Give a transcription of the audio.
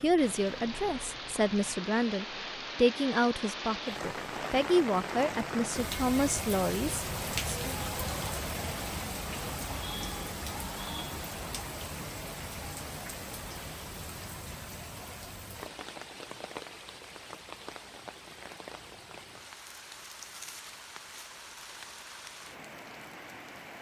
"Here is your address," said Mr. Brandon, taking out his pocketbook. "Peggy Walker at Mr. Thomas Lowry's."